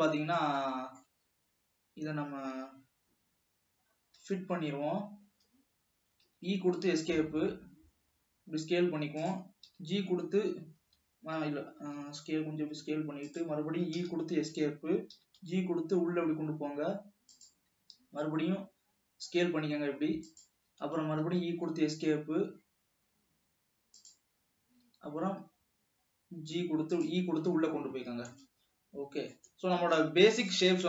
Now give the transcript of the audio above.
பாத்தீங்கன்னா இதை நம்ம ஃபிட் பண்ணிடுவோம். இ கொடுத்து எஸ்கேப்பு இப்படி ஸ்கேல் பண்ணிக்குவோம். ஜி கொடுத்து இல்லை ஸ்கேல் கொஞ்சம் இப்படி ஸ்கேல் பண்ணிட்டு மறுபடியும் இ கொடுத்து எஸ்கேப்பு ஜி கொடுத்து உள்ள இப்படி கொண்டு போங்க. மறுபடியும் ஸ்கேல் பண்ணிக்கோங்க இப்படி. அப்புறம் மறுபடியும் இ கொடுத்து எஸ்கேப்பு அப்புறம் ஜி கொடுத்து இ கொடுத்து உள்ள கொண்டு போய்க்கோங்க. ஓகே, ஸோ நம்மளோட பேசிக் ஷேப்ஸ்